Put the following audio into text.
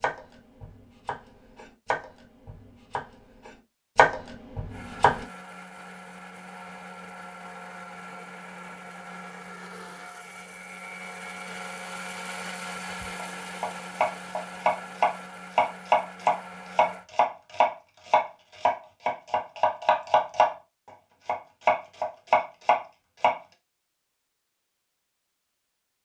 (no speech)